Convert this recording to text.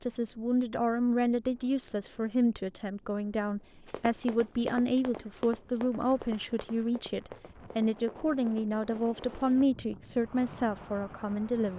just his wounded arm rendered it useless for him to attempt going down, as he would be unable to force the room open should he reach it, and it accordingly now devolved upon me to exert myself for our common deliverance.